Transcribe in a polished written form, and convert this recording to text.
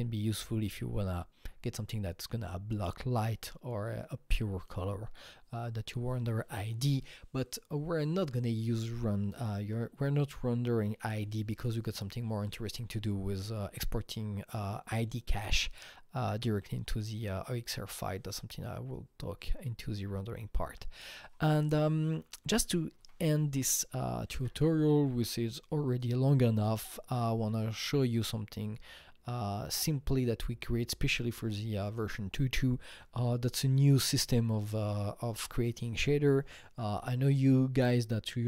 can be useful if you wanna get something that's gonna block light or a pure color that you render ID. But we're not gonna use we're not rendering ID because we got something more interesting to do with exporting ID cache directly into the OXR file. That's something I will talk into the rendering part. And just to end this tutorial, which is already long enough, I want to show you something simply that we create especially for the version 2.2. That's a new system of creating shader. I know you guys that you